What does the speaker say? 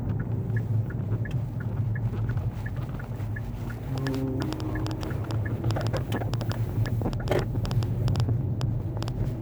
(no speech)